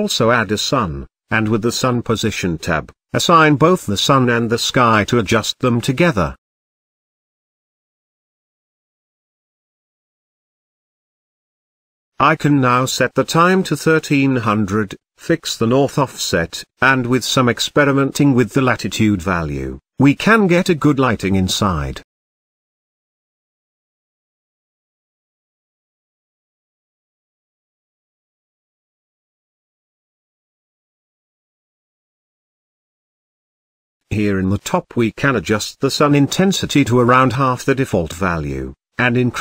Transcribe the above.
Also add a sun, and with the Sun Position tab, assign both the sun and the sky to adjust them together. I can now set the time to 1300, fix the north offset, and with some experimenting with the latitude value, we can get a good lighting inside. Here in the top we can adjust the sun intensity to around half the default value, and increase